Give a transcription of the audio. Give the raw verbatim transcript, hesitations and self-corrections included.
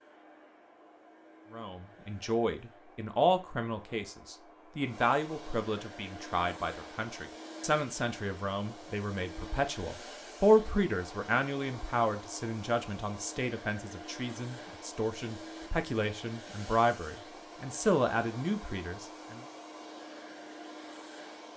Rome enjoyed, in all criminal cases, the invaluable privilege of being tried by their country. In the seventh century of Rome, they were made perpetual. Four praetors were annually empowered to sit in judgment on the state offenses of treason, extortion, peculation, and bribery, and Sylla added new praetors